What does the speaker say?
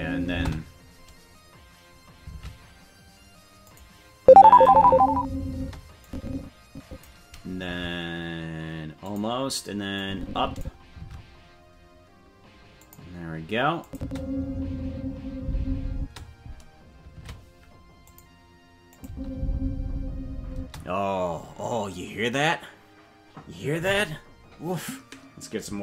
And then almost, and then up. There we go. Oh, you hear that? You hear that? Woof. Let's get some more.